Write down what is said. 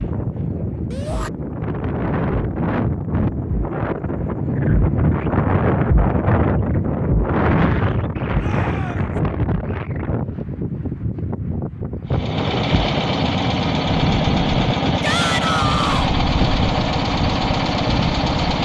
(no speech)